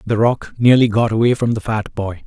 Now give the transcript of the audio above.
The rock nearly got away from the fat boy.